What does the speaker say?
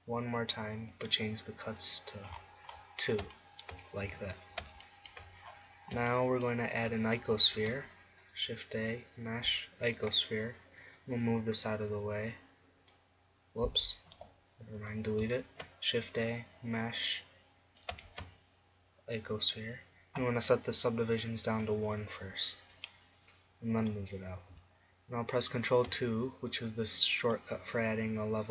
one more time, but change the cuts to 2, like that. Now we're going to add an icosphere. Shift A, mesh, icosphere. We'll move this out of the way. Whoops, never mind, delete it. Shift A, mesh, icosphere. You want to set the subdivisions down to 1 first, and then move it out. Now press Ctrl 2, which is this shortcut for adding a level